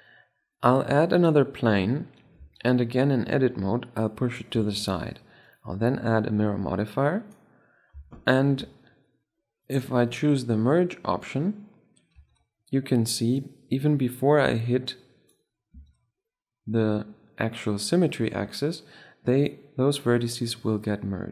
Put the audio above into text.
I'll add another plane, and again in edit mode, I'll push it to the side. I'll then add a mirror modifier, and if I choose the merge option, you can see even before I hit the actual symmetry axis, those vertices will get merged.